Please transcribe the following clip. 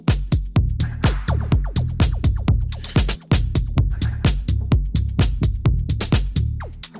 (no speech)